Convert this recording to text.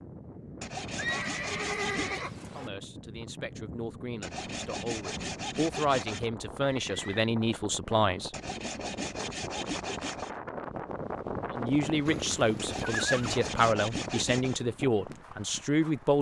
To the Inspector of North Greenland, Mr. Ulrich, authorizing him to furnish us with any needful supplies. Unusually rich slopes for the 70th parallel, descending to the fjord, and strewed with boulders